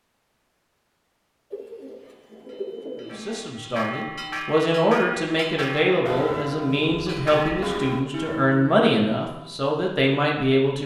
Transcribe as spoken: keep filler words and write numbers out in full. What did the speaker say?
The system started was in order to make it available as a means of helping the students to earn money enough so that they might be able to